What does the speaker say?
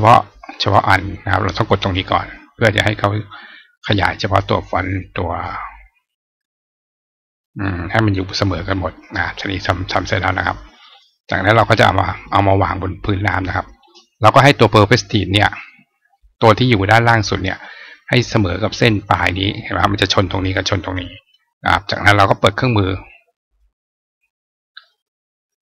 พาะอันนะครับเราต้องกดตรงนี้ก่อนเพื่อจะให้เขาขยายเฉพาะตัวฟอนต์ตัวให้มันอยู่เสมอกันหมดทีนี้ทำเสร็จแล้วนะครับจากนั้นเราก็จะเอามาวางบนพื้นน้ำนะครับเราก็ให้ตัว perspective เนี่ยตัวที่อยู่ด้านล่างสุดเนี่ยให้เสมอกับเส้นปลายนี้เห็นไหมมันจะชนตรงนี้กับชนตรงนี้นะครับจากนั้นเราก็เปิดเครื่องมือ